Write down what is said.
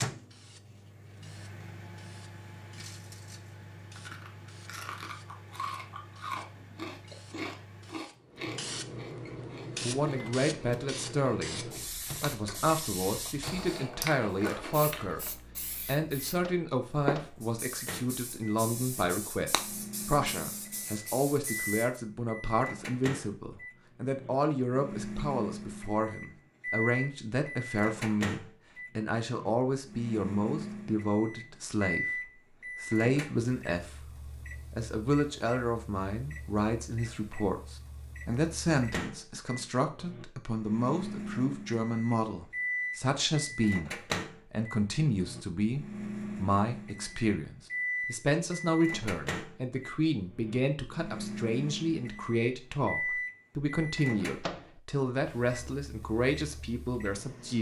He won a great battle at Stirling, but was afterwards defeated entirely at Falkirk, and in 1305 was executed in London by request. Prussia has always declared that Bonaparte is invincible, and that all Europe is powerless before him. Arrange that affair for me, and I shall always be your most devoted slave. Slave with an F, as a village elder of mine writes in his reports. And that sentence is constructed upon the most approved German model. Such has been, and continues to be, my experience. The Spencers now returned, and the Queen began to cut up strangely and create talk, to be continued, till that restless and courageous people were subdued.